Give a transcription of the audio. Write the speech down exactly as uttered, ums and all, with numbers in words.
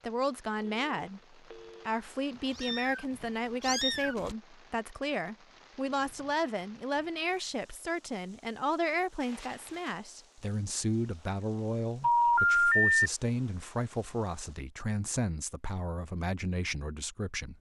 The world's gone mad. Our fleet beat the Americans the night we got disabled. That's clear. We lost eleven, eleven airships, certain, and all their airplanes got smashed. There ensued a battle royal, which for sustained and frightful ferocity transcends the power of imagination or description.